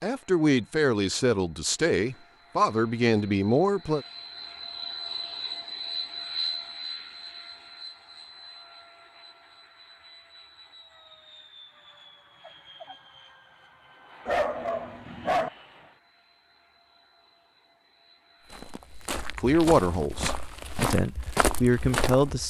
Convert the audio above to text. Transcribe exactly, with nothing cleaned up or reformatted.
After we'd fairly settled to stay, Father began to be more pl- clear water holes. Then we were compelled to